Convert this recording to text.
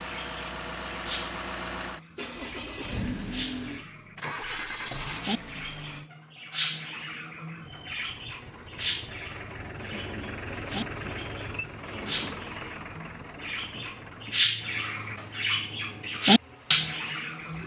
(no speech)